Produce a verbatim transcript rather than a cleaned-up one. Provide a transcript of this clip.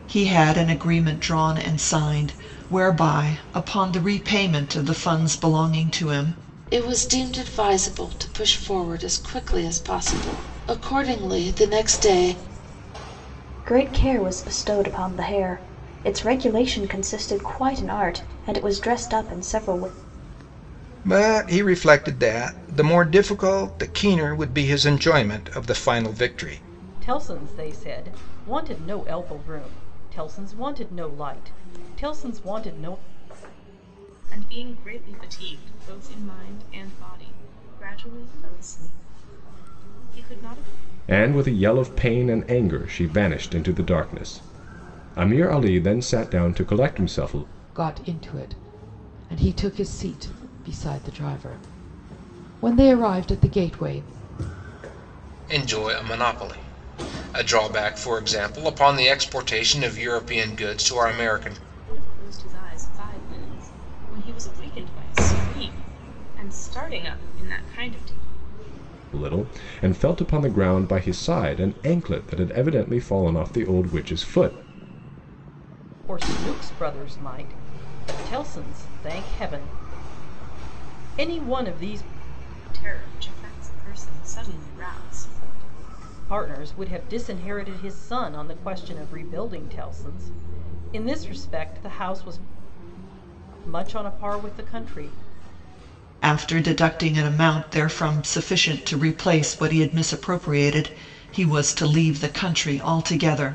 he had an agreement drawn and signed, whereby, upon the repayment of the funds belonging to him, it was deemed advisable to push forward as quickly as possible. Accordingly, the next day, great care was bestowed upon the hair. Its regulation consisted quite an art, and it was dressed up in several ways. But he reflected that, the more difficult, the keener would be his enjoyment of the final victory. Tellson's, they said, wanted no elbow room. Tellson's wanted no light. Tellson's wanted no... And being greatly fatigued, both in mind and body, gradually fell asleep. He could not have... And with a yell of pain and anger, she vanished into the darkness. Amir Ali then sat down to collect himself. Got into it, and he took his seat beside the driver. When they arrived at the gateway, enjoy a monopoly. A drawback, for example, upon the exportation of European goods to our American. He would have closed his eyes five minutes when he was awakened by a scream, and starting up in that kind of a little, and felt upon the ground by his side an anklet that had evidently fallen off the old witch's foot. Or Snooks brothers might, but Tellson's, thank heaven. Any one of these terror which affects a person suddenly roused. Partners would have disinherited his son on the question of rebuilding Tellson's. In this respect, the house was much on a par with the country. After deducting an amount therefrom sufficient to replace what he had misappropriated, he was to leave the country altogether.